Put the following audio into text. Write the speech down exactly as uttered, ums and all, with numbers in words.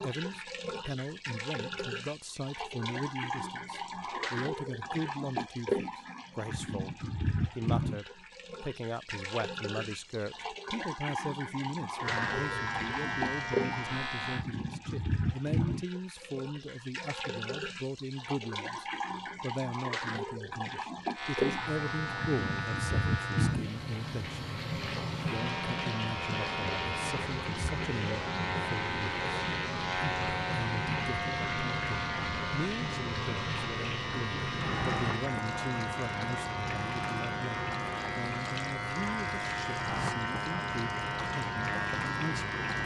Evans, Pennell and Rennick have got sight for meridian distance. We ought to get a good longitude fix. Graceful, he muttered, picking up his wet and muddy skirt. People pass every few minutes with impatient to yet the old boat has not deserted its ship. The main teams formed of the Afterguard brought in good loads, but they are not in ideal condition. It is evident all have suffered from skin irritation. One can imagine a horror suffering from such a load for weeks. Only to get it up and again. Meals and repairs were good, but been running to and from most of the time with the light weather. And the view of the ship seemed to improve the technique of the iceberg.